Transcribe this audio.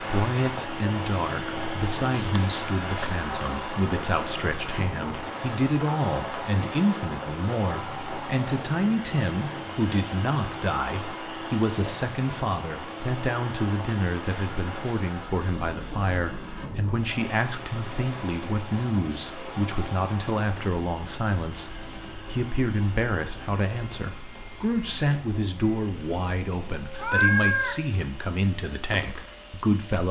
Quiet and dark, beside him stood the phantom, with its outstretched hand. He did it all, and infinitely more. And to Tiny Tim, who did not die, he was a second father, that down to the dinner that had been hoarding for him by the fire, and when she asked him faintly what news, which was not until after a long silence, he appeared embarrassed how to answer. Scrooge sat with his door wide open, that he might see him come into the tank. "Good fellow!"